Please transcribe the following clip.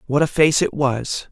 What a face it was!